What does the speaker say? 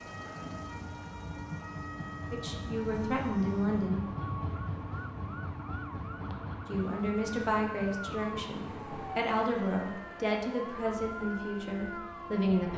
which you were threatened in London, you under Mr. Bygrave's direction, at Aldeburgh, dead to the present and future, living in the